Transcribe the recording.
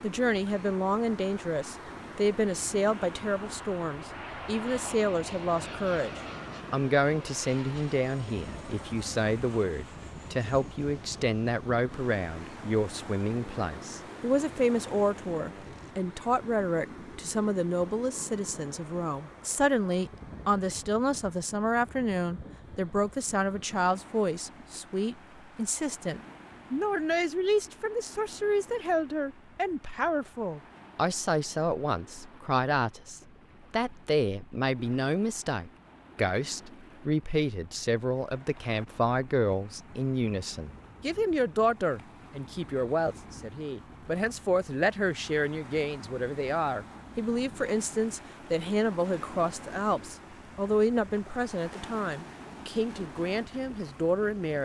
The journey had been long and dangerous. They had been assailed by terrible storms. Even the sailors had lost courage. I'm going to send him down here, if you say the word, to help you extend that rope around your swimming place. He was a famous orator and taught rhetoric to some of the noblest citizens of Rome. Suddenly, on the stillness of the summer afternoon, there broke the sound of a child's voice, sweet, insistent. Norna is released from the sorceries that held her, and powerful. I say so at once, cried Artus. That there may be no mistake. Ghost, repeated several of the campfire girls in unison. Give him your daughter, and keep your wealth, said he. But henceforth let her share in your gains, whatever they are. He believed, for instance, that Hannibal had crossed the Alps, although he had not been present at the time. The king to grant him his daughter in marriage.